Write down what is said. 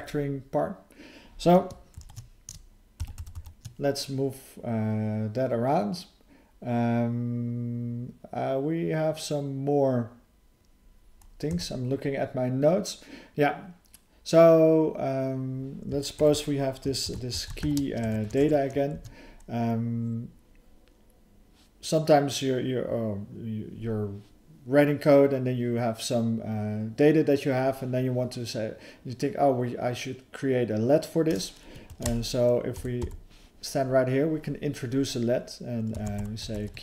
manufacturing part. So let's move that around. We have some more things. I'm looking at my notes. Yeah. So let's suppose we have this key data again. Sometimes you're writing code and then you have some data that you have, and then you want to say, you think, oh, I should create a let for this. And so if we stand right here, we can introduce a let, and we say